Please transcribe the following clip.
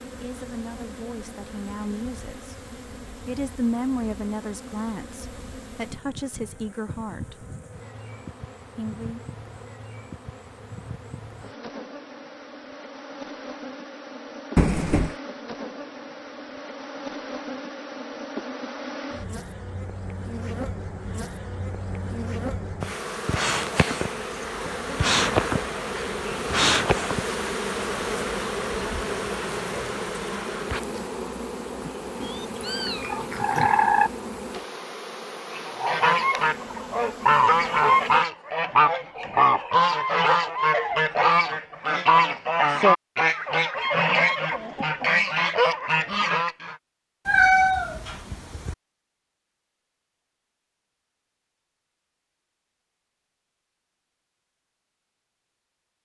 is of another voice that he now muses. It is the memory of another's glance that touches his eager heart. Ingrid?